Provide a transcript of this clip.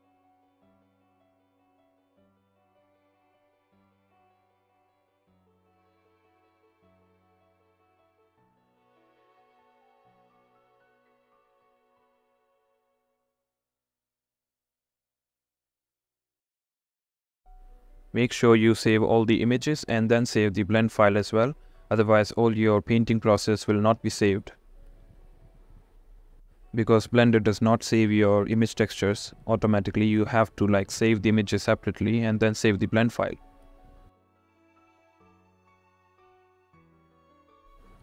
Make sure you save all the images and then save the blend file as well. Otherwise, all your painting process will not be saved, because Blender does not save your image textures automatically. You have to save the images separately and then save the blend file.